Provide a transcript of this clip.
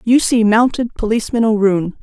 You see mounted policeman O'Roon,